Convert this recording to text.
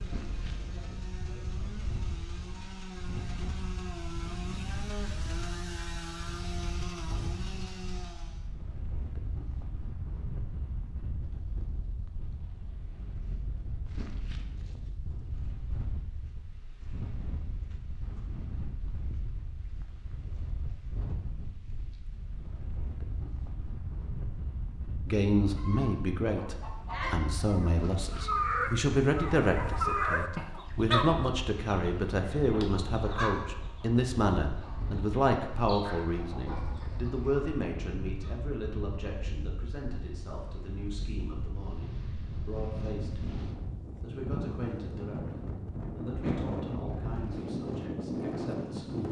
Gains may be great, and so may losses. We shall be ready directly, said Kate. We have not much to carry, but I fear we must have a coach. In this manner, and with like powerful reasoning, did the worthy matron meet every little objection that presented itself to the new scheme of the morning, broad-faced, that we got acquainted directly, and that we talked on all kinds of subjects except school.